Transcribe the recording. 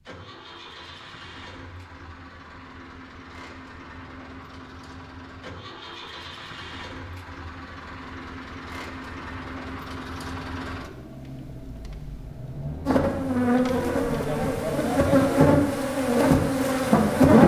(no speech)